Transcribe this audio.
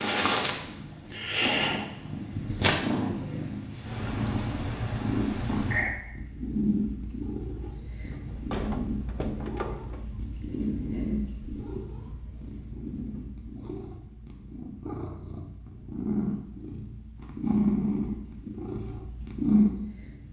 (no speech)